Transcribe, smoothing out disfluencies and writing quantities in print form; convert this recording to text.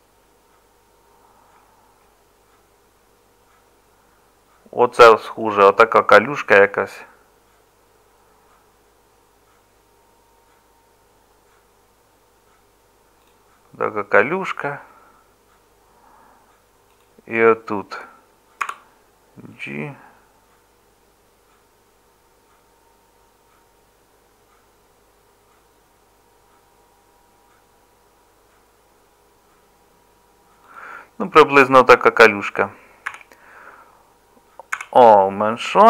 Оце схоже, отака калюшка якась. Така калюшка. І отут. G. Ну, приблизно така калюшка. О, меншо.